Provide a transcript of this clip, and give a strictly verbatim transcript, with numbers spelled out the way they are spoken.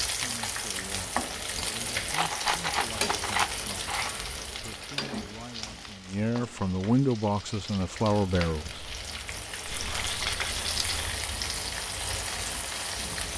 Air from the window boxes and the flower barrels.